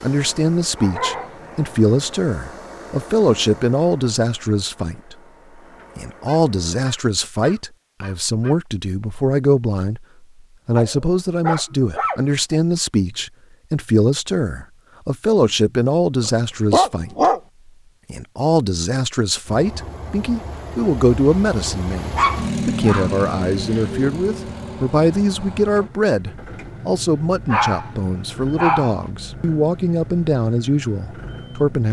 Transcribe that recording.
understand the speech, and feel a stir of fellowship in all disastrous fight. In all disastrous fight? I have some work to do before I go blind, and I suppose that I must do it. Understand the speech, and feel a stir of fellowship in all disastrous fight. In all disastrous fight, Binky, we will go to a medicine man. We can't have our eyes interfered with, for by these we get our bread. Also mutton chop bones for little dogs. Walking up and down as usual. Torpenhow